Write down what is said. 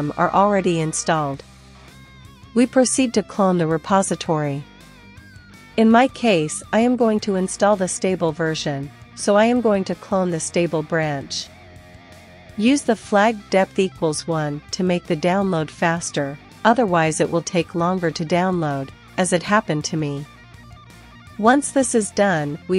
are already installed. We proceed to clone the repository. In my case, I am going to install the stable version, so I am going to clone the stable branch. Use the flag depth equals 1 to make the download faster, otherwise it will take longer to download, as it happened to me. Once this is done, we